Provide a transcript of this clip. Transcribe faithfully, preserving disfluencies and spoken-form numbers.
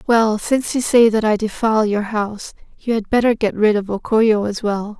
Well, since you say that I defile your house, you had better get rid of Okoyo as well.